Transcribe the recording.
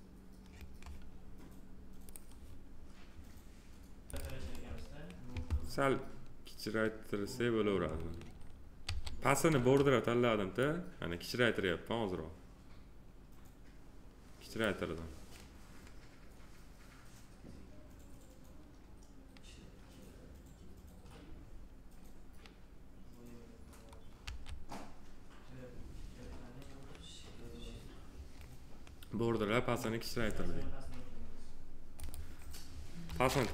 Sal kichiraytirish bo'laveradi. Pasini borderga tanladim-da, ana kichiraytiryapman hozirroq. Kichiraytirdim. Borderlar pasini kichiraytirdik. Pasini